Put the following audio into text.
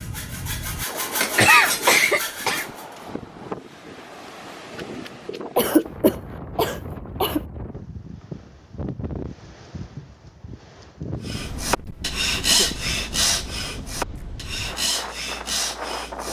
(no speech)